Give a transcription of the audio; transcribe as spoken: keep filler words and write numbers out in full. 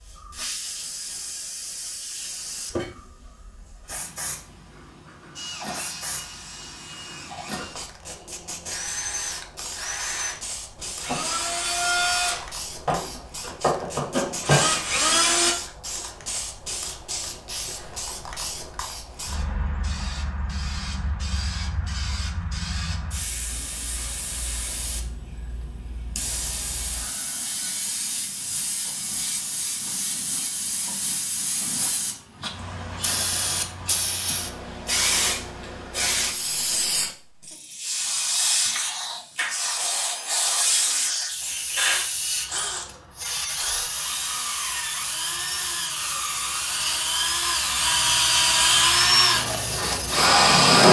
(no speech)